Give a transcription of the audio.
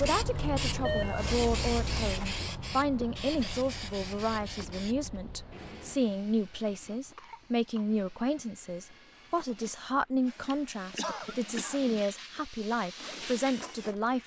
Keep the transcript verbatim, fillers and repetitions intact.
Would I care to travel abroad or at home, finding inexhaustible varieties of amusement, seeing new places, making new acquaintances? What a disheartening contrast did Cecilia's happy life present to the life